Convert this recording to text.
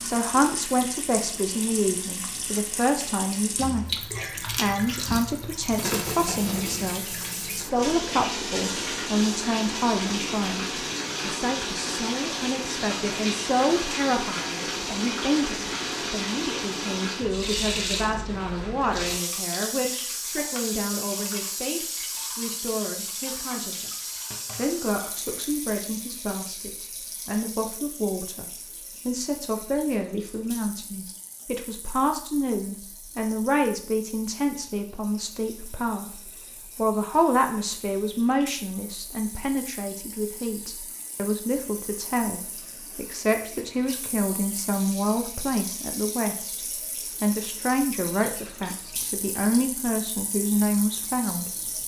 So Hans went to vespers in the evening for the first time in his life, and, under pretence of crossing himself, stole a cupful and returned home crying. The sight was so unexpected and so terrifying that he fainted, but immediately came to because of the vast amount of water in his hair, which, trickling down over his face, restored his consciousness. Then Gluck took some bread in his basket and a bottle of water, and set off very early for the mountains. It was past noon, and the rays beat intensely upon the steep path, while the whole atmosphere was motionless and penetrated with heat. There was little to tell, except that he was killed in some wild place at the west, and a stranger wrote the fact to the only person whose name was found,